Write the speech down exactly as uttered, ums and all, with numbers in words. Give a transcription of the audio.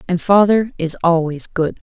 and Father is always good.